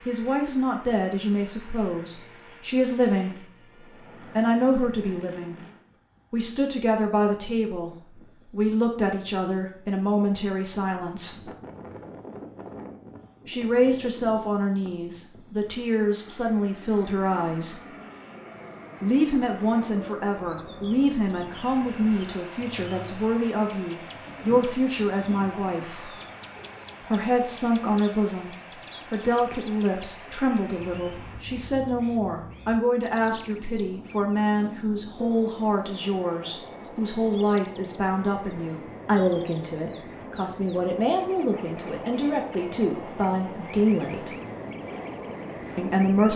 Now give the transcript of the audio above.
His wife is not dead, as you may suppose. She is living, and I know her to be living. We stood together by the table. We looked at each other in a momentary silence. She raised herself on her knees. The tears suddenly filled her eyes. "Leave him at once and forever. Leave him, and come with me to a future that is worthy of you your future as my wife." Her head sunk on her bosom. Her delicate lips trembled a little. She said no more. "I am going to ask your pity for a man whose whole heart is yours, whose whole life is bound up in you." "I will look into it. Cost me what it may, I will look into it, and directly, too, by daylight." And the